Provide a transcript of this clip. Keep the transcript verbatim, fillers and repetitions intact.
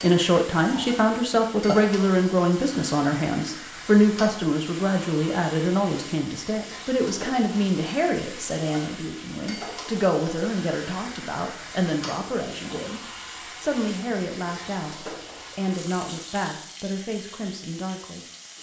In a short time she found herself with a regular and growing business on her hands, for new customers were gradually added and always came to stay. "But it was kind of mean to Harriet," said Anne rebukingly, "to go with her and get her talked about, and then drop her as you did." Suddenly Harriet laughed out. Anne did not look back, but her face crimsoned darkly.